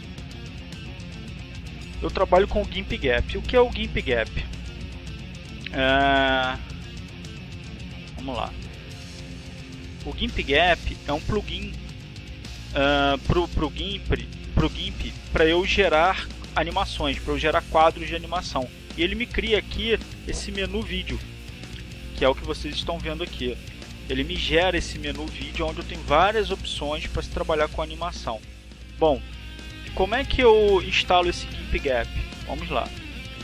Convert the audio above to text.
eu trabalho com o GIMP Gap. O que é o GIMP Gap? Vamos lá. O GIMP Gap é um plugin pro GIMP para eu gerar animações, para eu gerar quadros de animação. E ele me cria aqui esse menu vídeo, que é o que vocês estão vendo aqui. Ele me gera esse menu vídeo onde eu tenho várias opções para se trabalhar com animação. Bom, como é que eu instalo esse GIMP Gap? Vamos lá.